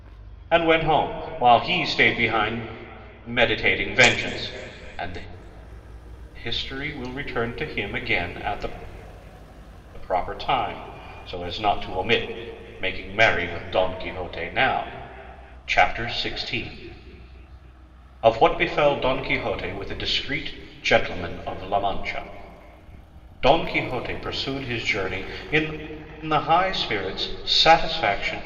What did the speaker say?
and went home, while he stayed behind meditating vengeance, and history will return to him again at the proper time, so as not to omit making merry with Don Quixote now. Chapter 16. Of what befell Don Quixote with the discreet gentleman of La Mancha. Don Quixote pursued his journey in the high spirits, satisfaction,